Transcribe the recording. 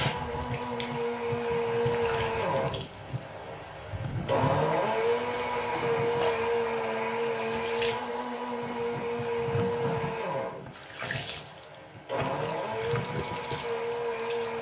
(no speech)